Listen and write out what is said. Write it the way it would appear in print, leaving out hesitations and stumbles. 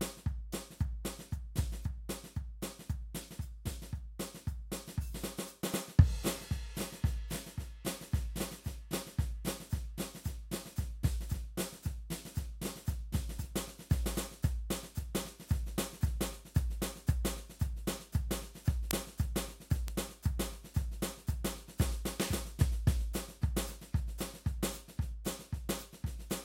(no speech)